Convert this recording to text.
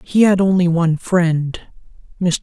He had only one friend, Mr.